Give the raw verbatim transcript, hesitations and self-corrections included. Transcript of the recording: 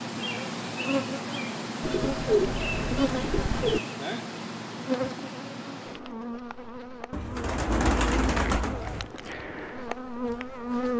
(no speech)